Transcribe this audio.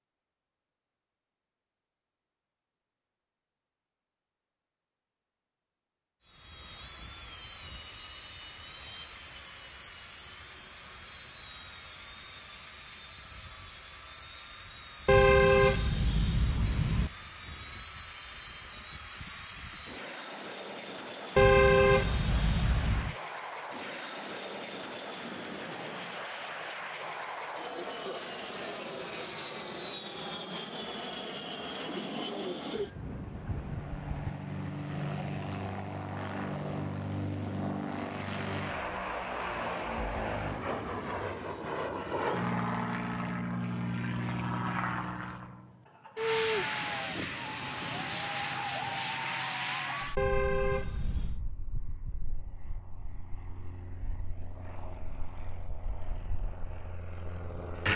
(no speech)